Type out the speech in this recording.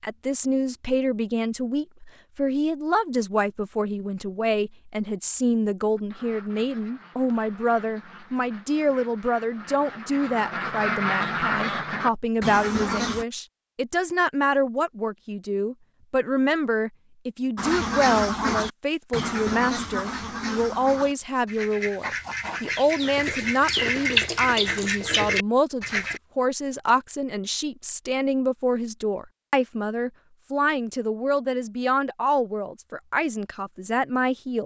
At this news Peter began to weep, for he had loved his wife before he went away, and had seen the golden-haired maiden. "Oh, my brother, my dear little brother, don't do that!" cried the magpie, hopping about in his anguish. "It does not matter what work you do, but remember, if you do it well and are faithful to your master, you will always have your reward." The old man could not believe his eyes when he saw the multitudes of horses, oxen, and sheep standing before his door. "Life, mother, flying to the world that is beyond all worlds, for Eisenkopf is at my heels."